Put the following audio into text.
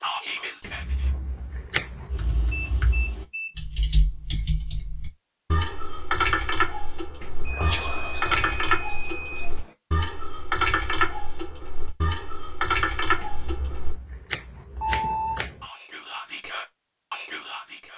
Talking is happening. Angulatica.